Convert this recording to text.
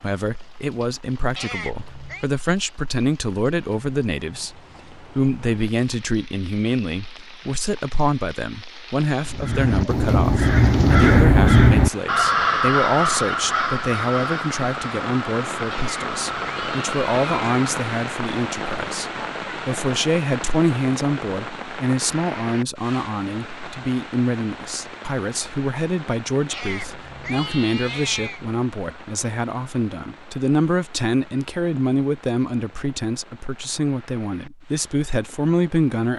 However, it was impracticable for the French, pretending to lord it over the natives, whom they began to treat inhumanely, were set upon by them, one half of their number cut off, and the other half made slaves. They were all searched, but they however contrived to get on board 4 pistols, which were all the arms they had for the enterprise. But Fouché had 20 hands on board, and his small arms on an awning to be in readiness. Pirates, who were headed by George Booth, now commander of the ship, went on board, as they had often done, to the number of 10, and carried money with them under pretense of purchasing what they wanted. This Booth had formerly been gunner